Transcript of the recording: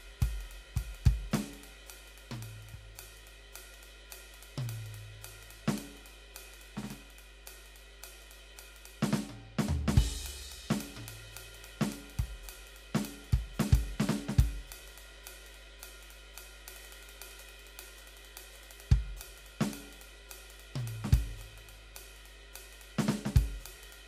(no speech)